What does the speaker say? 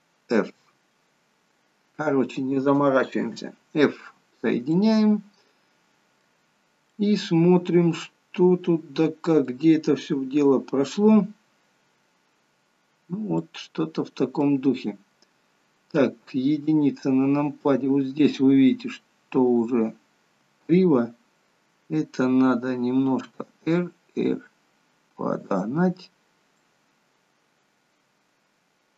F. Короче, не заморачиваемся. F соединяем. И смотрим, что тут, да как, где это все дело прошло. Ну, вот что-то в таком духе. Так, единица на нампаде. Вот здесь вы видите, что уже криво. Это надо немножко R подогнать.